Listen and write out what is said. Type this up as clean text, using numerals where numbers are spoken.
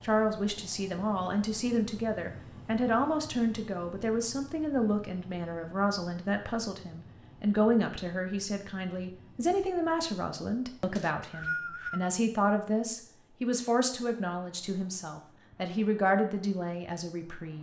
Charles wished to see them all, and to see them together, and had almost turned to go, but there was something in the look and manner of Rosalind that puzzled him, and going up to her, he said kindly, "Is anything the matter, Rosalind?" Look about him; and as he thought of this, he was forced to acknowledge to himself that he regarded the delay as a reprieve.